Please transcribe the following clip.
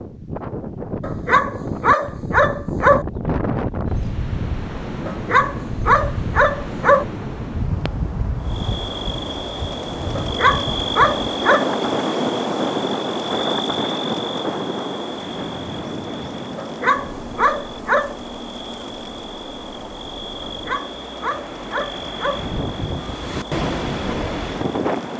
(no speech)